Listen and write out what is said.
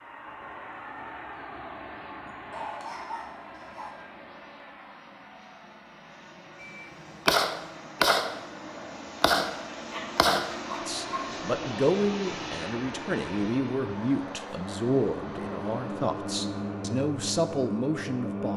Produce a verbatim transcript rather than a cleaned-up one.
But going and returning, we were mute, absorbed in our thoughts. No supple motion of body.